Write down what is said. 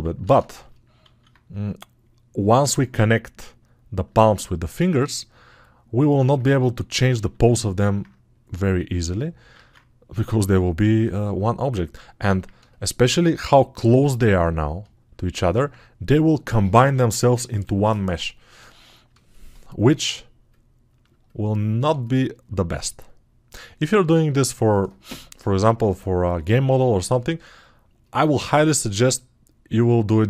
But once we connect the palms with the fingers, we will not be able to change the pose of them very easily, because they will be one object. And especially how close they are now to each other, they will combine themselves into one mesh, which will not be the best. If you're doing this for example, for a game model or something, I will highly suggest you will do it